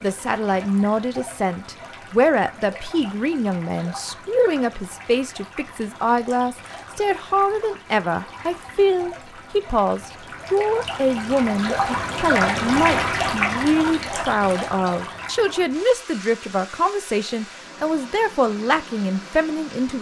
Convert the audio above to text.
The satellite nodded assent, whereat the pea-green young man, screwing up his face to fix his eyeglass, stared harder than ever. "I feel," he paused, "you're a woman a fella might be really proud of." Showed she had missed the drift of our conversation and was therefore lacking in feminine intuition.